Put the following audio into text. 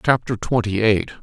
Chapter 28.